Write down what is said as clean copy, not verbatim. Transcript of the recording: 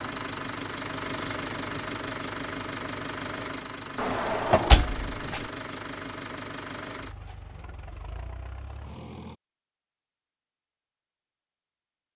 (no speech)